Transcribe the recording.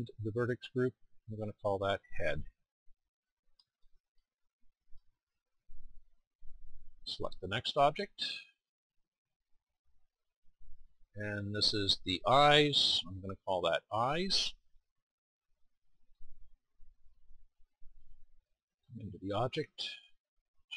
the vertex group. I'm going to call that head. Select the next object. And this is the eyes. I'm going to call that eyes. Into the object.